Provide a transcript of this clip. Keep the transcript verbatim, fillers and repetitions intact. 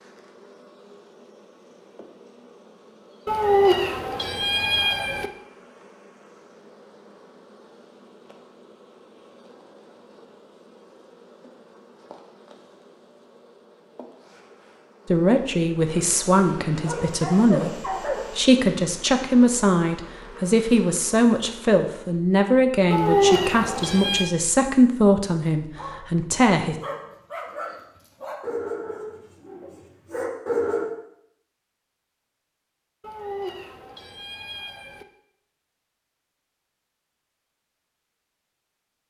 The Reggie, with his swank and his bit of money, she could just chuck him aside as if he was so much filth, and never again would she cast as much as a second thought on him and tear his...